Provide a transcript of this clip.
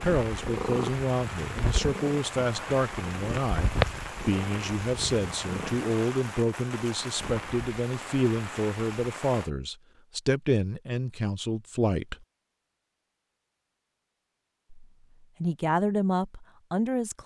Perilous way closing round her, and the circle was fast darkening one eye, being, as you have said, sir, too old and broken to be suspected of any feeling for her but a father's, stepped in and counselled flight. And he gathered him up under his